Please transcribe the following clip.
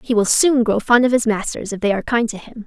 He will soon grow fond of his masters if they are kind to him.